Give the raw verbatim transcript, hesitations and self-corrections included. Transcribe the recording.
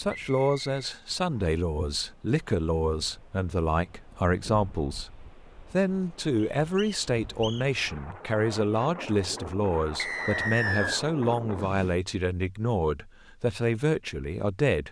Such laws as Sunday laws, liquor laws, and the like are examples. Then, too, every state or nation carries a large list of laws that men have so long violated and ignored that they virtually are dead.